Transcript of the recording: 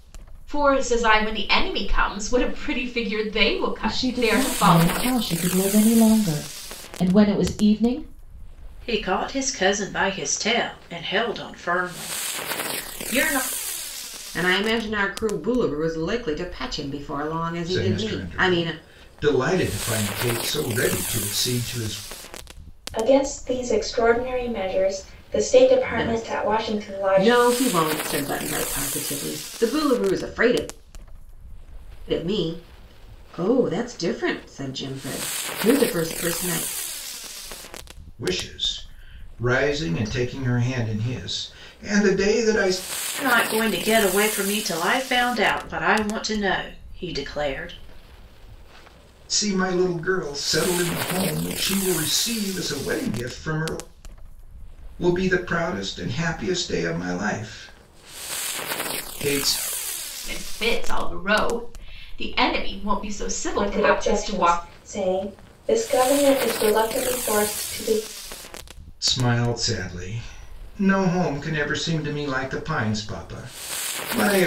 For, says I, when the enemy comes, what a pretty figure they will cut. She did not know how she could live any longer. And when it was evening, he caught his cousin by his tail and held on firmly. You're not... And I imagine our cruel Boolooroo was likely to patch him before long, as he did me. I mean... Delighted to find Kate so ready to accede to his... Against these extraordinary measures, the State Department at Washington Lodge... No, he won't, said Button-Bright positively. The Boolooroo is afraid of me. Oh, that's different, said Jimfred. You're the first person I... Wishes, rising and taking her hand in his. And the day that You're not going to get away from me till I've found out what I want to know, he declared. See my little girl settled in the home which she will receive as a wedding gift from her will be the proudest and happiest day of my life. Kate's and fits all of a row. The enemy won't be so civil to not just to walk, saying, this government is reluctantly forced to be... Smiled sadly. No home can ever seem to me like the Pines, Papa.